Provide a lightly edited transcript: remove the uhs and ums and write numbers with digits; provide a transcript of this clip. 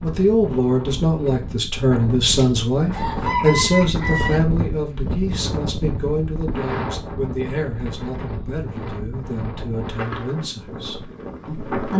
But the old lord does not like this turn in his son's wife, and says that the family of De Guiche must be going to the dogs when the heir has nothing better to do than to attend to insects.